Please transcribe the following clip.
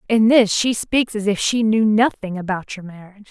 In this, she speaks as if she knew nothing about your marriage.